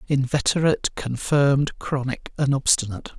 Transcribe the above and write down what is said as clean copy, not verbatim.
inveterate, confirmed, chronic and obstinate.